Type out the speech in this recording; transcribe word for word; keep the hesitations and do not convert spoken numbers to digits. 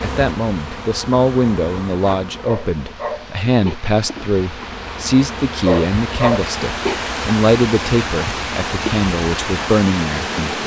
At that moment the small window in the lodge opened. A hand passed through, seized the key and the candlestick, and lighted the taper at the candle which was burning there.